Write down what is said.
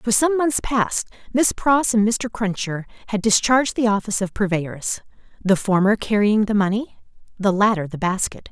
For some months past, Miss Pross and Mr. Cruncher had discharged the office of purveyors, the former carrying the money, the latter the basket.